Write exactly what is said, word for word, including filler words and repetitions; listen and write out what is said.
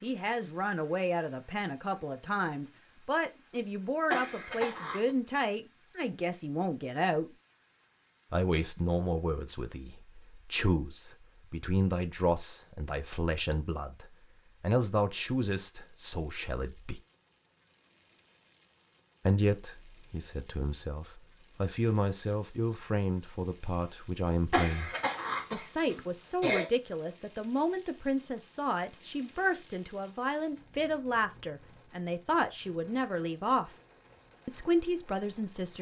He has run away out of the pen a couple of times, but if you board up a place good and tight, I guess he won't get out. I waste no more words with thee. Choose between thy dross and thy flesh and blood, and as thou choosest, so shall it be. And yet, he said to himself, I feel myself ill-framed for the part which I am playing. The sight was so ridiculous that the moment the princess saw it, she burst into a violent fit of laughter, and they thought she would never leave off. But Squinty's brothers and sisters